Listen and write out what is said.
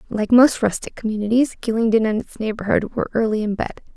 Like most rustic communities, Gillingden and its neighborhood were early in bed.